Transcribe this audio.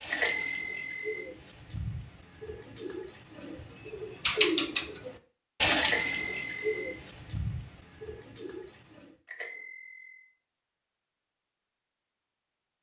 (no speech)